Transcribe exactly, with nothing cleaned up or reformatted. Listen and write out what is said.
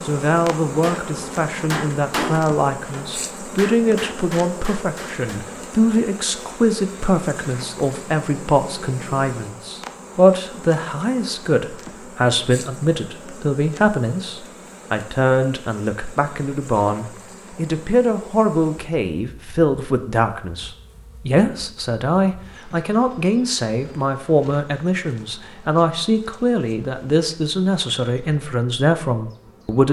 So now the work is fashioned in that prayer likeness, bidding it put on perfection, through the exquisite perfectness of every part's contrivance. But the highest good has been admitted to be happiness. I turned and looked back into the barn. It appeared a horrible cave filled with darkness. Yes, said I, I cannot gainsay my former admissions, and I see clearly that this is a necessary inference therefrom. Would